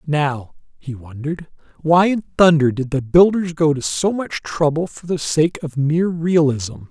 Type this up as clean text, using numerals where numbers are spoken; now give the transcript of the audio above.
Now, he wondered, why in thunder did the builders go to so much trouble for the sake of mere realism?